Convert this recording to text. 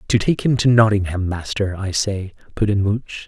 To take him to Nottingham, master, I say, put in Much.